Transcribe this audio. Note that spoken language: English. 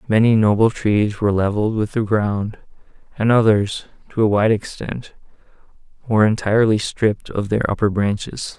Many noble trees were leveled with the ground, and others, to a wide extent, were entirely stripped of their upper branches.